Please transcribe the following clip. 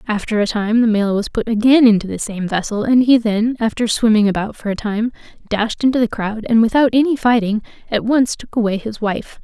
After a time, the male was put again into the same vessel, and he then, after swimming about for a time, dashed into the crowd, and without any fighting, at once took away his wife.